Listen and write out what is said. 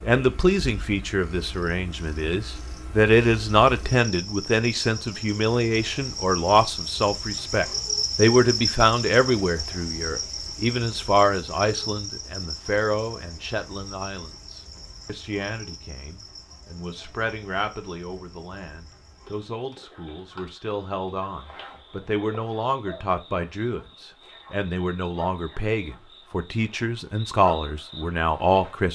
And the pleasing feature of this arrangement is that it is not attended with any sense of humiliation or loss of self-respect. They were to be found everywhere through Europe, even as far as Iceland and the Faroe and Shetland Islands. Christianity came and was spreading rapidly over the land. Those old schools were still held on, but they were no longer taught by Druids, and they were no longer pagan, for teachers and scholars were now all Christians.